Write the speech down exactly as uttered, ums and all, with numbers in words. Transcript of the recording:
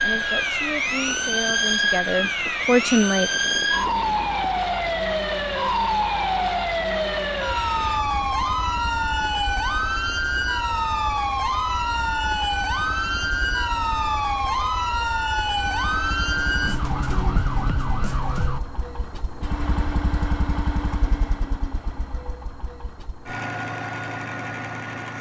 And we've got two or three sails in together, Fortune Lake.